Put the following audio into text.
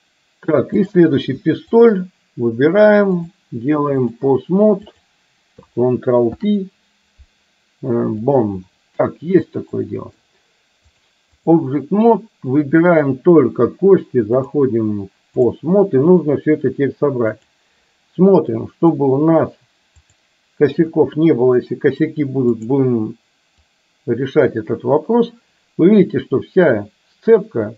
Так, и следующий пистоль. Выбираем, делаем postmod, Ctrl-P, Bone. Так, есть такое дело. Object Mode, выбираем только кости, заходим в postmod, и нужно все это теперь собрать. Смотрим, чтобы у нас косяков не было. Если косяки будут, будем решать этот вопрос. Вы видите, что вся сцепка